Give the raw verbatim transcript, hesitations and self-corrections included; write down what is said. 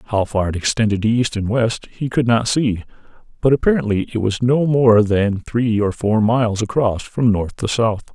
How far it extended east and west he could not see, but apparently it was no more than three or four miles across from north to south.